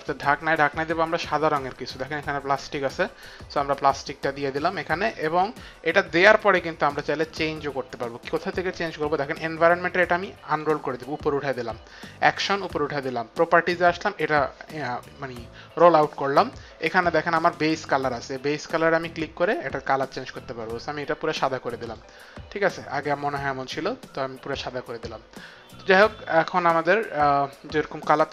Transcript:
তো ঢাকনায় দেবো আমরা সাদা রঙের কিছু। দেখেন এখানে প্লাস্টিক আছে, সো আমরা প্লাস্টিকটা দিয়ে দিলাম এখানে। এবং এটা দেওয়ার পরে কিন্তু আমরা চাইলে চেঞ্জও করতে পারবো। কোথা থেকে চেঞ্জ করবো দেখেন, এনভায়রনমেন্টের এটা আমি আনরোল করে দেবো, উপরে উঠে দিলাম, অ্যাকশন উপরে উঠে দিলাম, প্রপার্টিজে আসলাম, এটা মানে রোল আউট করলাম। এখানে দেখেন আমার বেস কালার আছে, বেস কালার আমি ক্লিক করে এটার কালার চেঞ্জ করতে পারবো। আমি এটা পুরো সাদা করে দিলাম, ঠিক আছে, আগে মনে হয় এমন ছিল, তো আমি পুরো সাদা করে দিলাম। যাই হোক, এখন আমাদের যেরকম কালার